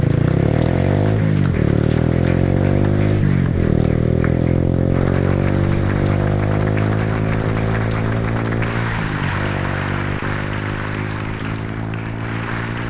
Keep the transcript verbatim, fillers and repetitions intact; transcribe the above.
(no speech)